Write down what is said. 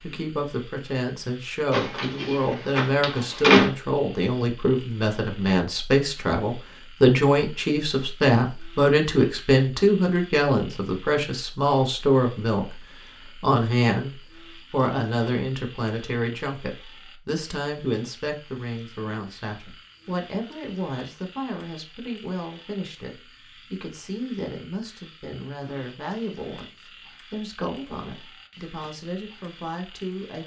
To keep up the pretense and show to the world that America still controlled the only proven method of manned space travel, the Joint Chiefs of Staff voted to expend 200 gallons of the precious small store of milk on hand for another interplanetary junket, this time to inspect the rings around Saturn. Whatever it was, the fire has pretty well finished it. You could see that it must have been rather valuable. There's gold on it, deposited for 5-2